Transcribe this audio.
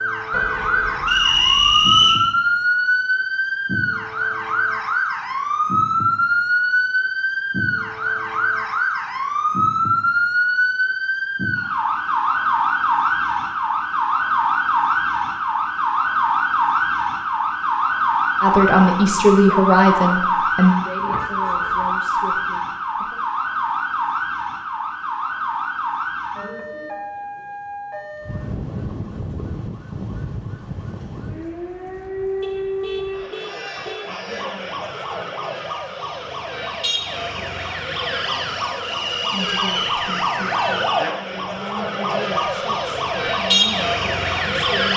Gathered on the easterly horizon, and the radiant furrows rose swiftly.